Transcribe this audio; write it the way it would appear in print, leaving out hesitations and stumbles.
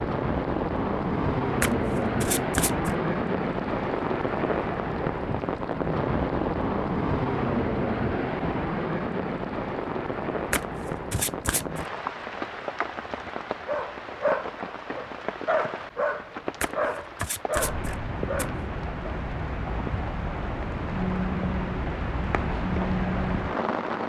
(no speech)